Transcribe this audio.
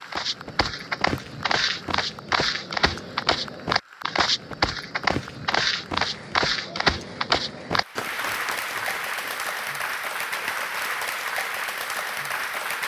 (no speech)